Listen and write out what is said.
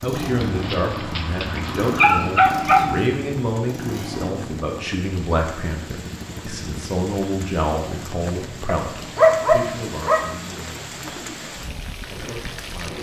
Out here in the dark, Matthew Delco, raving and moaning to himself about shooting a black panther. He sits on an old jowl and called it Prout.